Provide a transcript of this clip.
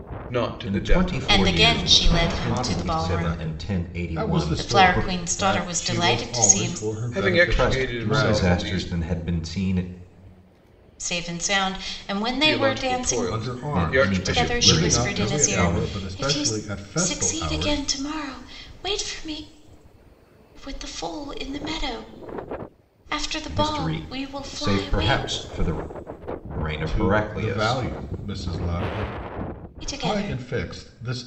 Not to the death. And again she led him to the ballroom. The Flower Queen's daughter was delighted to see him, having extricated himself disasters than had been seen safe and sound, and when they were dancing together, she whispered in his ear, "If you succeed again tomorrow, wait for me with the foal in the meadow. After the ball, we will fly away." Perhaps for the reign of Heraclius. The value, Mrs. Loudon. Together. High and fixed, this